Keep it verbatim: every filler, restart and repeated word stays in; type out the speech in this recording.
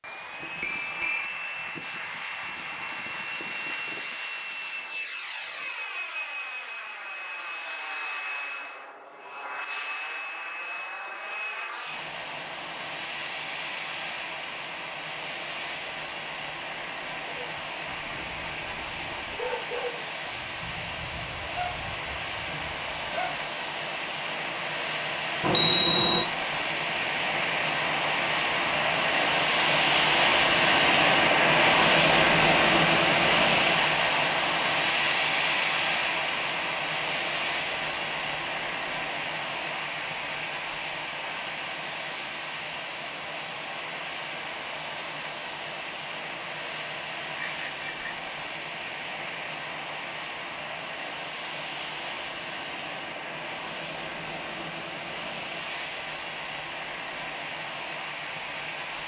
(no speech)